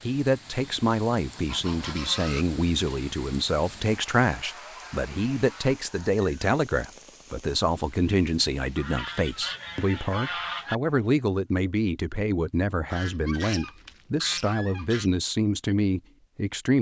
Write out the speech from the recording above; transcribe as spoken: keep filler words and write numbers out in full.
He that takes my life, he seemed to be saying wheezily to himself, takes trash. But he that takes the Daily Telegraph. But this awful contingency I did not face. Part, however legal it may be to pay what never has been lent, this style of business seems to me extremely